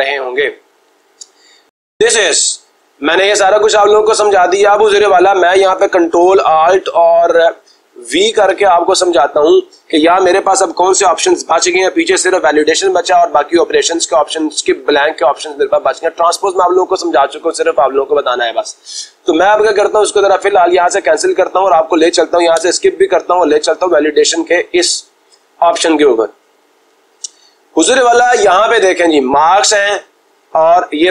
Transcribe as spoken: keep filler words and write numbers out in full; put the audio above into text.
रहे होंगे। This is, मैंने ये सारा कुछ आप लोगों को समझा दिया। अब हुज़ूर वाला मैं यहाँ पे कंट्रोल आल्ट और वी करके आपको समझाता हूँ कि यहाँ मेरे पास अब कौन से ऑप्शंस बच गए हैं। पीछे सिर्फ वैलिडेशन बचा और बाकी ऑपरेशंस के ऑप्शंस के ब्लैंक के ऑप्शंस मेरे पास बच गए। ट्रांसपोज मैं आप लोगों को समझा चुका हूँ, सिर्फ आप लोगों को बताना है बस। तो मैं अब क्या करता हूँ, उसको जरा फिलहाल यहाँ से कैंसिल करता हूँ और आपको ले चलता हूँ, यहाँ से स्किप भी करता हूँ और ले चलता हूँ वैलिडेशन के इस ऑप्शन के ऊपर। हुज़ूर वाला यहाँ पे देखें जी, मार्क्स हैं और ये